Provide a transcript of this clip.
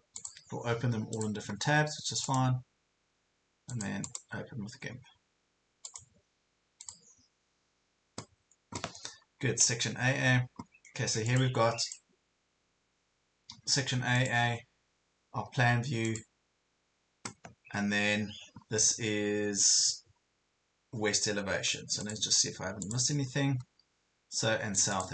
We'll open them all in different tabs, which is fine, and then open with GIMP. Good, section AA. Okay, so here we've got section AA, our plan view, and then this is west elevation. So let's just see if I haven't missed anything. So, and south